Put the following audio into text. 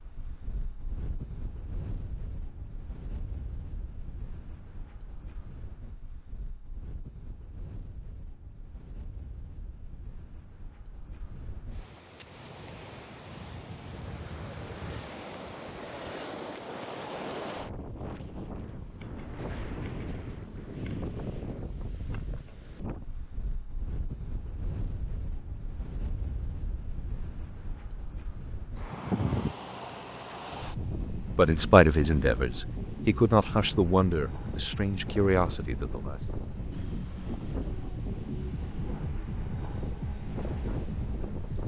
But in spite of his endeavors, he could not hush the wonder and the strange curiosity that the last...